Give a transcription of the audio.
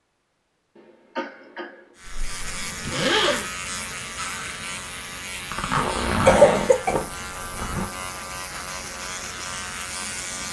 (no speech)